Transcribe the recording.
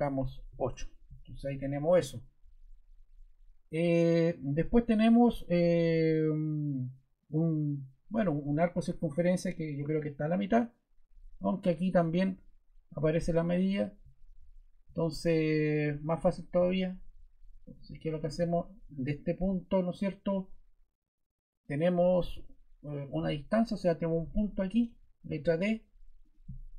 sacamos 8. Entonces ahí tenemos eso. Después tenemos un arco de circunferencia que yo creo que está a la mitad, aunque aquí también aparece la medida. Entonces más fácil todavía. Entonces, ¿qué es lo que hacemos? De este punto, ¿no es cierto? Tenemos una distancia, o sea, tenemos un punto aquí, letra D,